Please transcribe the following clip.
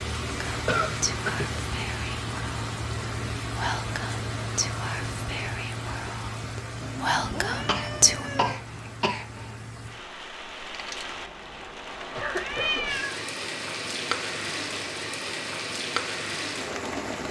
to our fairy world. Welcome to our fairy world. Welcome to